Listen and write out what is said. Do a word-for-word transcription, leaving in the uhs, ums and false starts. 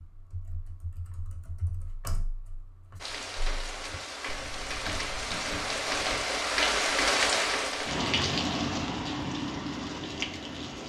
(no speech)